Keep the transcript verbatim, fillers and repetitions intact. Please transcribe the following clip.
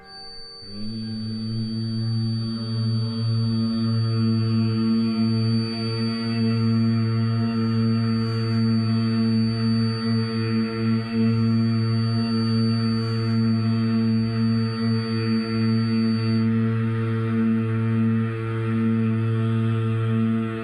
(no speech)